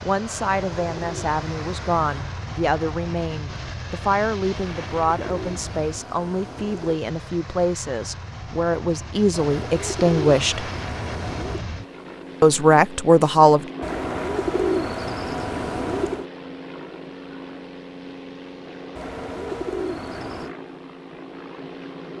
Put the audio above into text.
One side of Van Ness Avenue was gone, the other remained, the fire leaping the broad open space only feebly in a few places, where it was easily extinguished. Those wrecked were the Hall of